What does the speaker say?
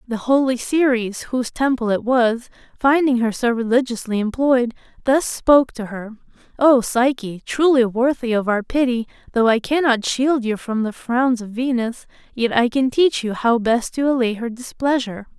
the holy Ceres, whose temple it was, finding her so religiously employed, thus spoke to her. O Psyche, truly worthy of our pity, though I cannot shield you from the frowns of Venus, yet I can teach you how best to allay her displeasure.